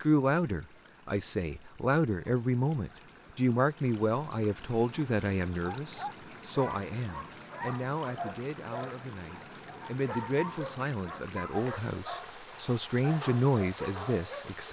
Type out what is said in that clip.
grew louder, I say, louder every moment. Do you mark me well? I have told you that I am nervous. So I am. And now at the dead hour of the night, amid the dreadful silence of that old house, so strange a noise as this excites